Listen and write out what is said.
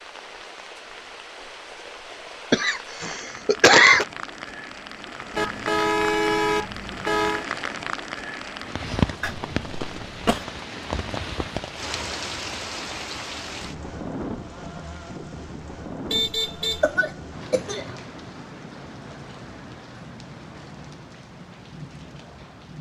(no speech)